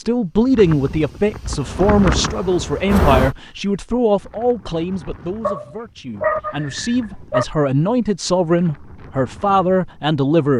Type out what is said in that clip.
Still bleeding with the effects of former struggles for empire, she would throw off all claims but those of virtue, and receive as her anointed sovereign her father and deliverer,